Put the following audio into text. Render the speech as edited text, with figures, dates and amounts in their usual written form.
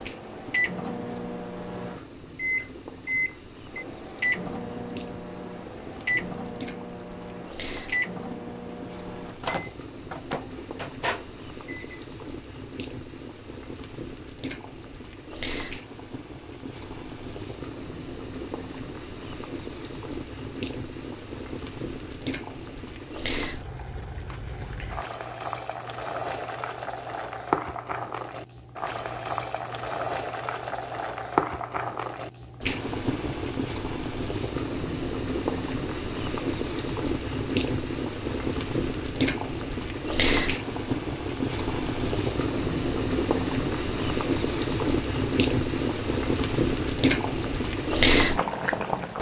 (no speech)